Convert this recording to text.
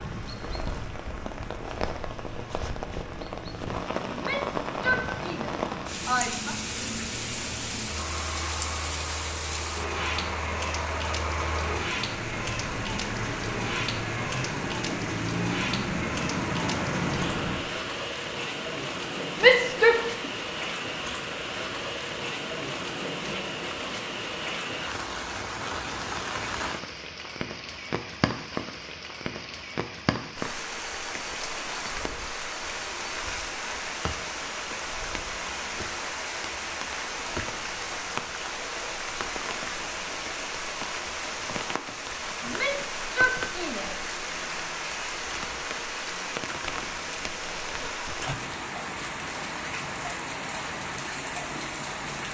Harika.